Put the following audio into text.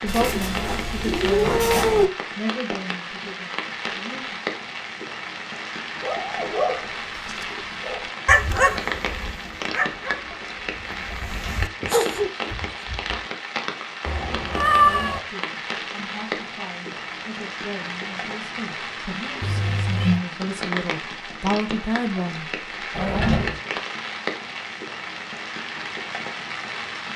Bad one.